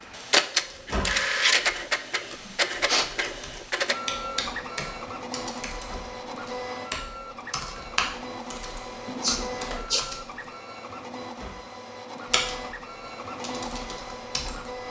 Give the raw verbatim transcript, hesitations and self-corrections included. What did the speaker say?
(no speech)